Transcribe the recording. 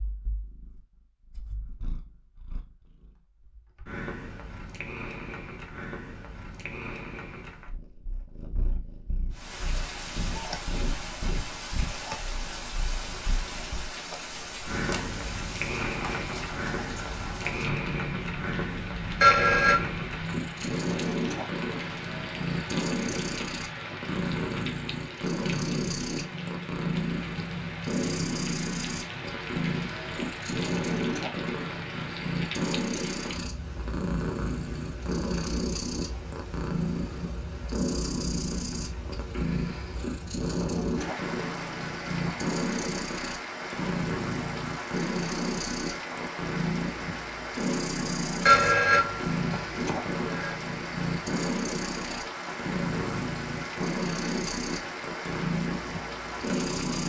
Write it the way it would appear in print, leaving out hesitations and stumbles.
(no speech)